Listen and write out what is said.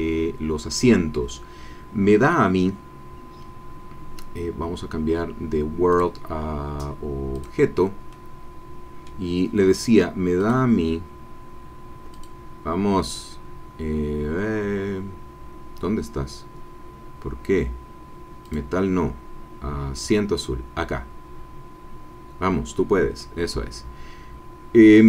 los asientos. Me da a mí, vamos a cambiar de world a objeto, y le decía, me da a mí, vamos, ¿dónde estás? ¿Por qué? Metal no, asiento azul, acá. Vamos, tú puedes, eso es.